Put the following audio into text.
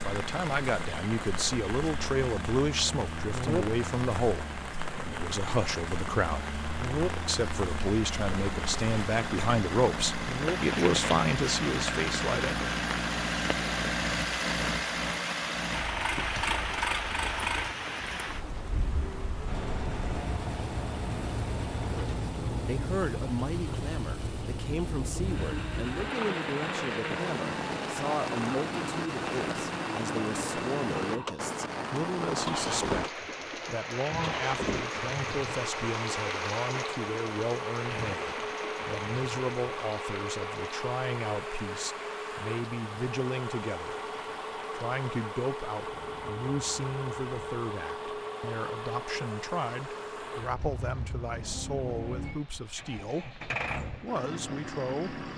By the time I got down, you could see a little trail of bluish smoke drifting away from the hole. And there was a hush over the crowd, except for the police trying to make him stand back behind the ropes. It was fine to see his face light up. They heard a mighty clamor that came from seaward, and looking in the direction of the clamor, saw a multitude of apes as they were swarming locusts. Little does he suspect that long after the tranquil thespians had gone to their well-earned home, the miserable authors of the trying out piece may be vigiling together, trying to dope out a new scene for the third act. Their adoption tried, grapple them to thy soul with hoops of steel, was, we trow,